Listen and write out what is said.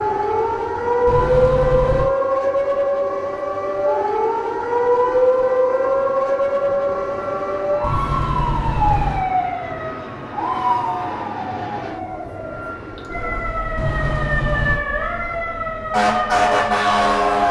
(no speech)